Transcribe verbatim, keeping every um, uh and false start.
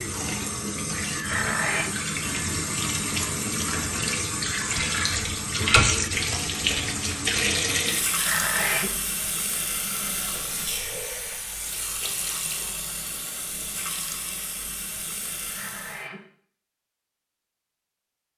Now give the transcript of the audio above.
(no speech)